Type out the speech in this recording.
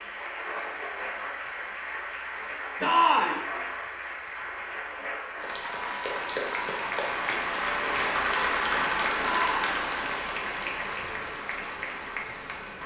Die!